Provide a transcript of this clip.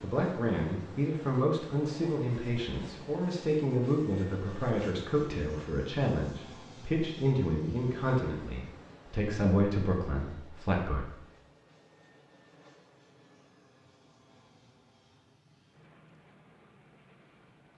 The black ram, either from most uncivil impatience or mistaking the movement of the proprietor's coat-tail for a challenge, pitched into him incontinently. Take subway to Brooklyn. Flatbush.